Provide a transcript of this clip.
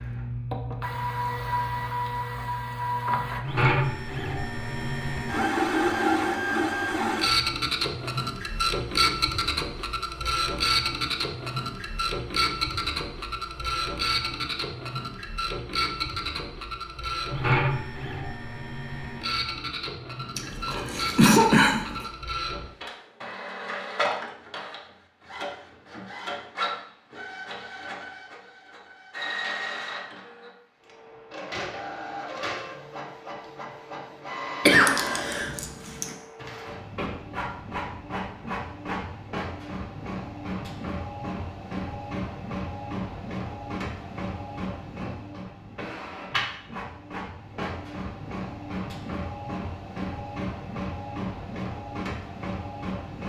(no speech)